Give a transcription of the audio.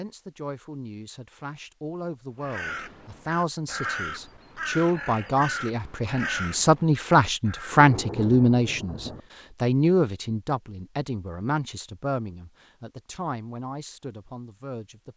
Since the joyful news had flashed all over the world, 1,000 cities, chilled by ghastly apprehension, suddenly flashed into frantic illuminations. They knew of it in Dublin, Edinburgh, Manchester, Birmingham, at the time when I stood upon the verge of the